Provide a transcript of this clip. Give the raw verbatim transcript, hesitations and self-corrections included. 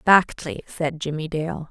"Back, please," said Jimmie Dale.